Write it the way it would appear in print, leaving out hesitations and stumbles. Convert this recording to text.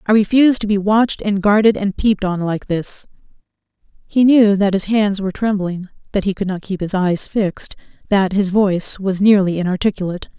I refuse to be watched and guarded and peeped on like this." He knew that his hands were trembling, that he could not keep his eyes fixed, that his voice was nearly inarticulate.